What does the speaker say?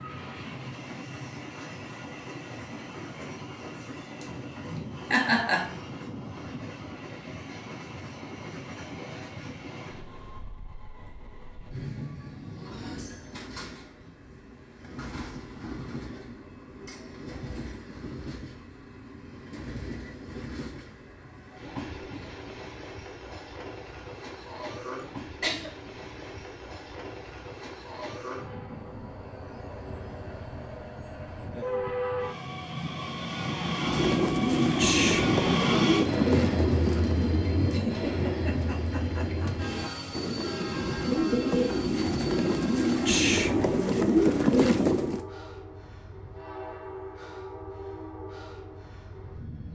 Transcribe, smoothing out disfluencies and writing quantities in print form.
(no speech)